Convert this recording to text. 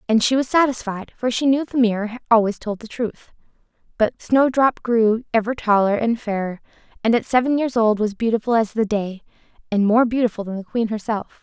and she was satisfied, for she knew the mirror always told the truth. But Snowdrop grew ever taller and fairer, and at 7 years old was beautiful as the day, and more beautiful than the queen herself.